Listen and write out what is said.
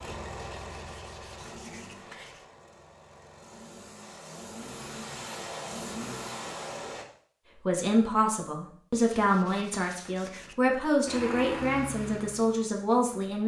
was impossible. The of Galmoy and Sarsfield were opposed to the great-grandsons of the soldiers of Wellesley and